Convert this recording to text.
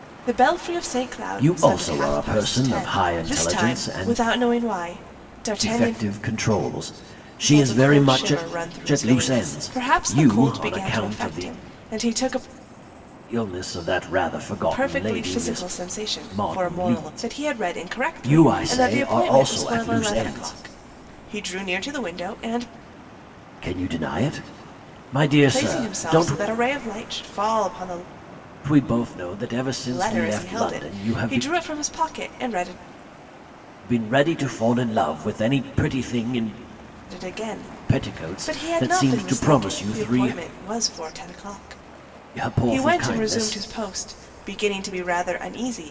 The Belfry of St. Cloud. You also are a person of high intelligence and without knowing why, effective controls. She is very much at loose ends. Perhaps the cold began to affect him, and he took a illness of that rather forgotten perfectly physical sensation for a moral that he had read incorrectly. You, I say, are also at loose ends. He drew near to the window and... Can you deny it? My dear sir, don't... so that a ray of light should fall upon the... We both know that ever since we left London, you have... He drew it from his pocket and read it. Been ready to fall in love with any pretty thing in... it again. Petticoats that seems to promise you the appointment was for 10 o'clock. He went and resumed his post, beginning to be rather uneasy